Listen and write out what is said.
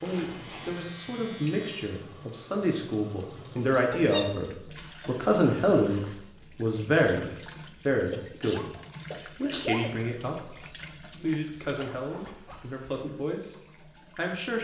Well, there was a sort of mixture of Sunday school book in their idea of her, for Cousin Helen was very, very good. Let Katie bring it up, pleaded Cousin Helen in her pleasant voice. I am sure